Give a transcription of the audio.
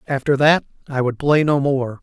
After that, I would play no more.